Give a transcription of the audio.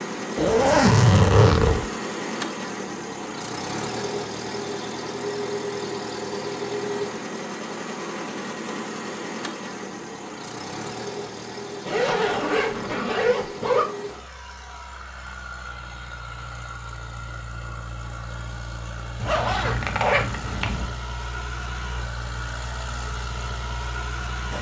(no speech)